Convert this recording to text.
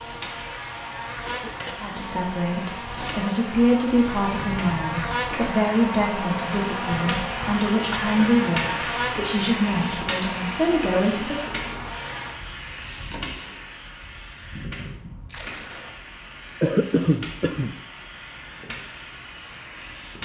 Had to separate, as it appeared to be part of the mild, but very definite discipline under which Pansy worked, which she should not order. Then go into the...